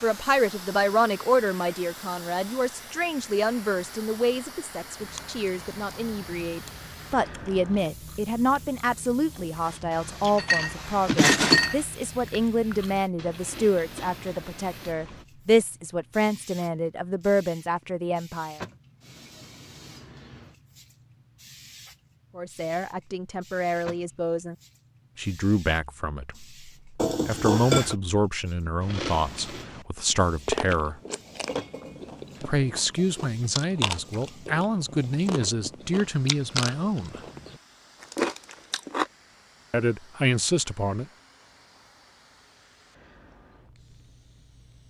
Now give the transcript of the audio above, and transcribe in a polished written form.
For a pirate of the Byronic Order, my dear Conrad, you are strangely unversed in the ways of the sex which cheers but not inebriates. But, we admit, it had not been absolutely hostile to all forms of progress. This is what England demanded of the Stuarts after the Protector. This is what France demanded of the Bourbons after the Empire. Corsair, acting temporarily as bosun. She drew back from it. After a moment's absorption in her own thoughts, with a start of terror. Pray excuse my anxiety, Miss Gwilt. Alan's good name is as dear to me as my own. Added, I insist upon it.